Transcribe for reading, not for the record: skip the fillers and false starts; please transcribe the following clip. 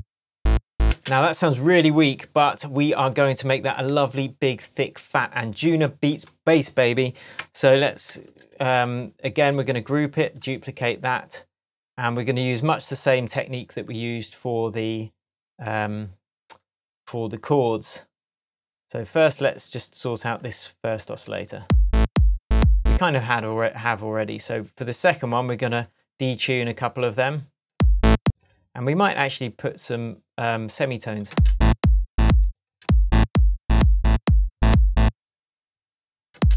Now that sounds really weak, but we are going to make that a lovely, big, thick, fat Anjuna Beats base, baby. So let's, again, we're going to group it, duplicate that, and we're going to use much the same technique that we used for the chords. So first, let's just sort out this first oscillator. We kind of have already. So for the second one, we're going to detune a couple of them. And we might actually put some semitones.